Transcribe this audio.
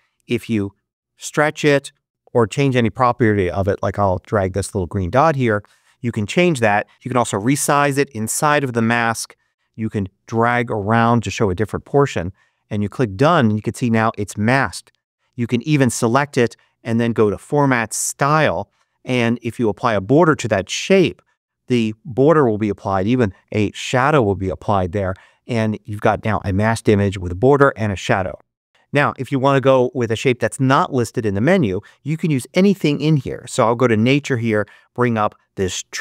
if you stretch it or change any property of it, like I'll drag this little green dot here, you can change that. You can also resize it inside of the mask. You can drag around to show a different portion. And you click done and you can see now it's masked. You can even select it and then go to Format Style. And if you apply a border to that shape, the border will be applied. Even a shadow will be applied there. And you've got now a masked image with a border and a shadow. Now, if you want to go with a shape that's not listed in the menu, you can use anything in here. So I'll go to Nature here, bring up this